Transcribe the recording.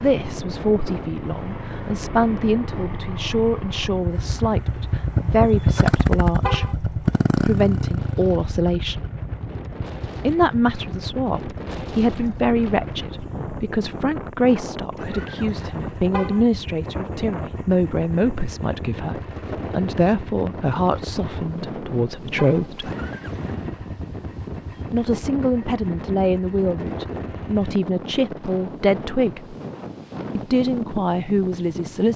This was 40 feet long, and spanned the interval between shore and shore with a slight but very perceptible arch, preventing all oscillation. In that matter of the Swan, he had been very wretched, because Frank Greystock had accused him of being an administrator of tyranny. Mowbray and Mopus might give her, and therefore her heart softened towards her betrothed. Not a single impediment lay in the wheel route, not even a chip or dead twig. It did inquire who was Lizzie's solicitor.